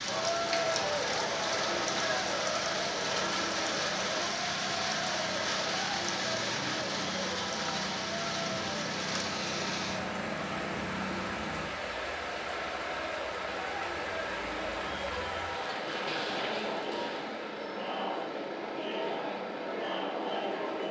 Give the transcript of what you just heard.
(no speech)